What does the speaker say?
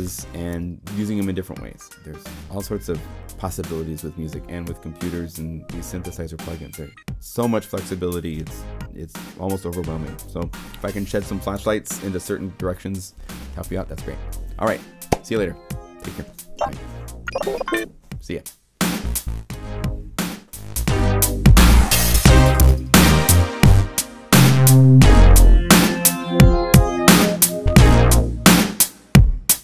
and using them in different ways. There's all sorts of possibilities with music and with computers and these synthesizer plugins. There's so much flexibility, it's almost overwhelming. So if I can shed some flashlights into certain directions to help you out, that's great. All right, see you later. Take care. Bye. See ya.